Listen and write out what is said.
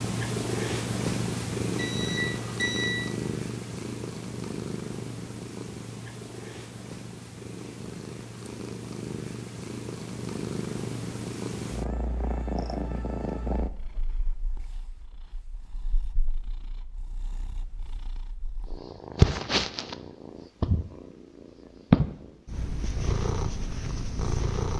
(no speech)